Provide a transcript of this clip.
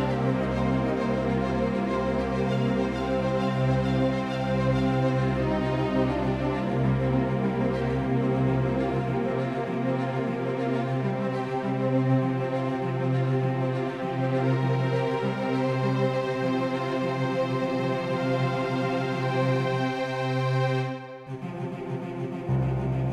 (no speech)